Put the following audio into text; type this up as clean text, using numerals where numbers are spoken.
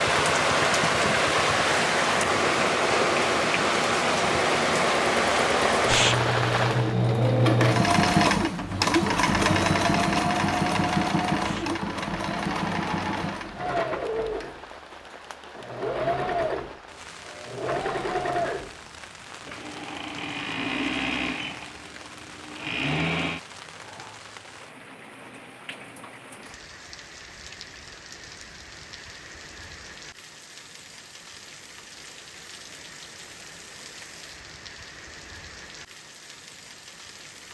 (no speech)